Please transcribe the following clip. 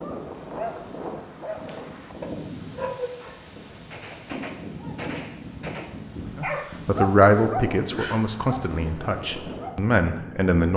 But the rival pickets were almost constantly in touch. Men, and in the